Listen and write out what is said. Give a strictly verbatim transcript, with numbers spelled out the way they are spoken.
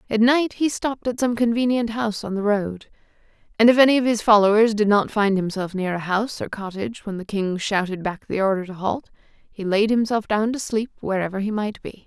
At night he stopped at some convenient house on the road, and if any of his followers did not find himself near a house or cottage when the king shouted back the order to halt, he laid himself down to sleep wherever he might be.